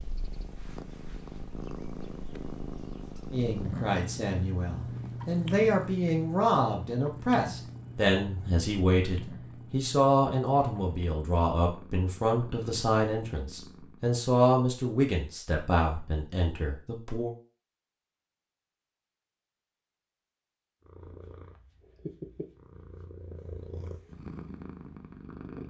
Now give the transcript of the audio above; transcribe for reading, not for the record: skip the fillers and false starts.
cried Samuel. "And they are being robbed and oppressed." Then, as he waited, he saw an automobile draw up in front of the side entrance, and saw Mr. Wygant step out and enter the poor